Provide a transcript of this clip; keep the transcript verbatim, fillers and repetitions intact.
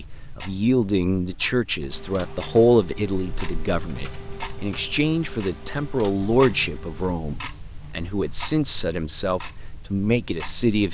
of yielding the churches throughout the whole of Italy to the government in exchange for the temporal lordship of Rome, and who had since set himself to make it a city of